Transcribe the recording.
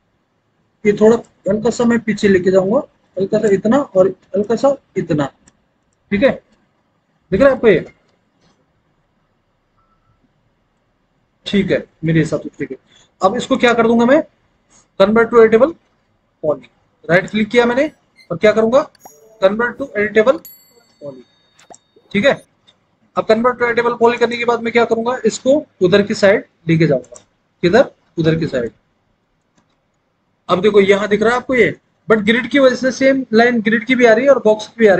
ये थोड़ा हल्का सा मैं पीछे लेके जाऊंगा, हल्का सा इतना और हल्का सा इतना, ठीक है, दिख रहा है आपको ये? ठीक है, मेरे हिसाब से ठीक है। अब इसको क्या कर दूंगा मैं, convert to editable poly, right click किया मैंने और क्या करूंगा, कन्वर्ट टू एडिटेबल पॉली, ठीक है। अब कन्वर्ट टू एडिटेबल पॉली करने के बाद मैं क्या करूंगा, इसको उधर की साइड लेके जाऊंगा, किधर, उधर की साइड। अब देखो यहां दिख रहा है आपको ये, बट ग्रिड की वजह से सेम लाइन ग्रिड की भी आ रही है और बॉक्स की भी आ रही है।